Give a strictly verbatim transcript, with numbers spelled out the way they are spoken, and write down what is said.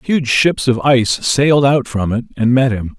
Huge ships of ice sailed out from it and met him.